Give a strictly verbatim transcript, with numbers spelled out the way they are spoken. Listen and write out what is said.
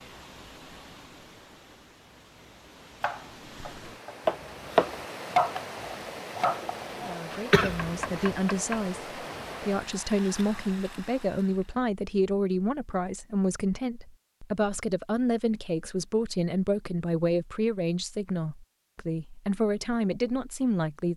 Had been undersized. The archer's tone was mocking, but the beggar only replied that he had already won a prize and was content. A basket of unleavened cakes was brought in and broken by way of prearranged signal, and for a time it did not seem likely